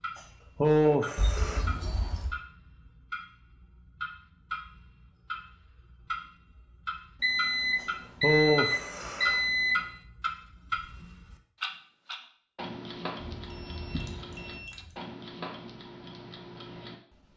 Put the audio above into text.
Oh, oh,